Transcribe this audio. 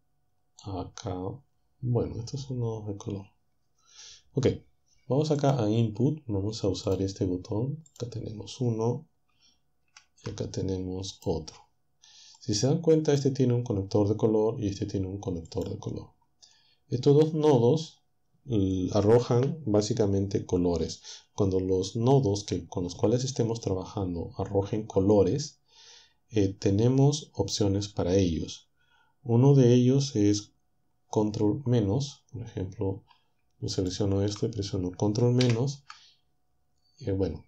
Acá, bueno, estos son los de color. Ok, vamos acá a Input, vamos a usar este botón. Acá tenemos uno y acá tenemos otro. Si se dan cuenta, este tiene un conector de color y este tiene un conector de color. Estos dos nodos arrojan básicamente colores. Cuando los nodos con los cuales estemos trabajando arrojen colores, tenemos opciones para ellos. Uno de ellos es control menos. Por ejemplo, yo selecciono este, presiono control menos. Bueno,